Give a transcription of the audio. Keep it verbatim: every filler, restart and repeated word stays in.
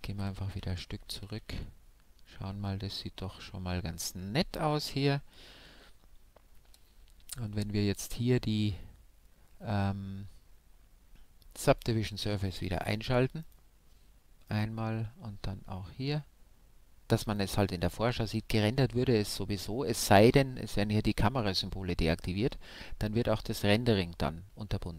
Gehen wir einfach wieder ein Stück zurück. Schauen mal, das sieht doch schon mal ganz nett aus hier. Und wenn wir jetzt hier die ähm, Subdivision Surface wieder einschalten, einmal und dann auch hier, dass man es halt in der Vorschau sieht, gerendert würde es sowieso, es sei denn, es werden hier die Kamerasymbole deaktiviert, dann wird auch das Rendering dann unterbunden.